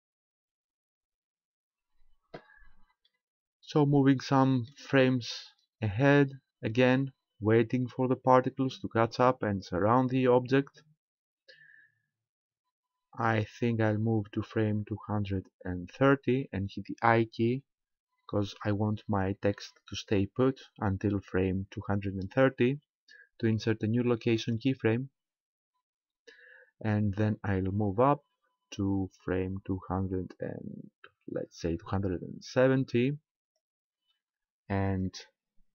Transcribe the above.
So moving some frames ahead, again waiting for the particles to catch up and surround the object. I think I'll move to frame 230 and hit the I key because I want my text to stay put until frame 230 to insert a new location keyframe, and then I'll move up to frame 200 and let's say 270 and